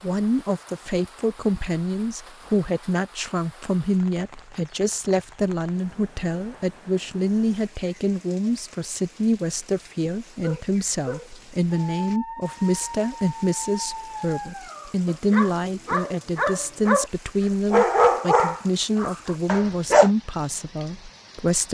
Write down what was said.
One of the faithful companions, who had not shrunk from him yet, had just left the London hotel at which Linley had taken rooms for Sydney Westerfield and himself, in the name of Mr. and Mrs. Herbert. In the dim light and at the distance between them, recognition of the woman was impossible.